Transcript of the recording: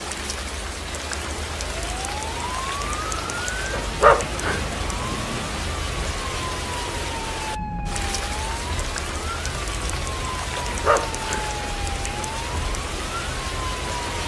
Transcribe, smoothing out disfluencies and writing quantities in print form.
(no speech)